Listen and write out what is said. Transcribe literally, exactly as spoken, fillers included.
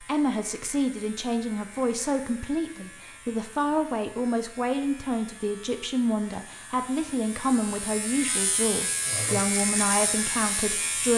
Emma had succeeded in changing her voice so completely that the faraway, almost wailing tones of the Egyptian wonder had little in common with her usual drawl. The young woman I have encountered drew